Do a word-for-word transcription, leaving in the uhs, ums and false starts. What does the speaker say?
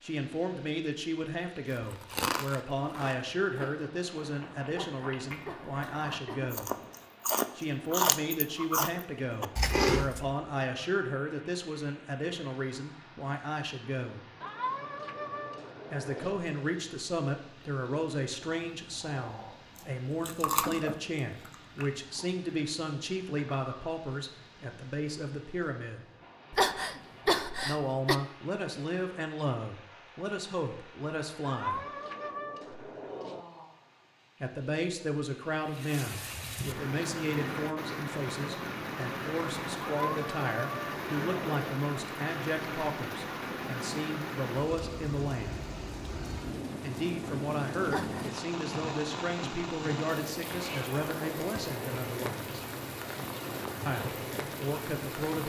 She informed me that she would have to go, whereupon I assured her that this was an additional reason why I should go. She informed me that she would have to go, whereupon I assured her that this was an additional reason why I should go. As the Kohen reached the summit, there arose a strange sound, a mournful, plaintive chant, which seemed to be sung chiefly by the paupers at the base of the pyramid. No, Alma, let us live and love. Let us hope, let us fly. At the base there was a crowd of men, with emaciated forms and faces, and coarse, squalid attire, who looked like the most abject paupers, and seemed the lowest in the land. Indeed, from what I heard, it seemed as though this strange people regarded sickness as rather a blessing than otherwise. Or could the throat of